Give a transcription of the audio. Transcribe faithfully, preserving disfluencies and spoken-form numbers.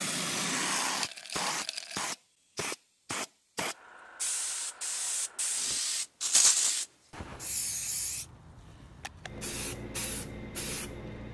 (no speech)